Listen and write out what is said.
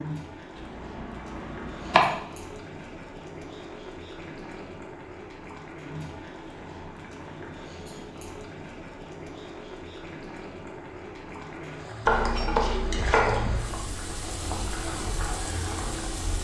(no speech)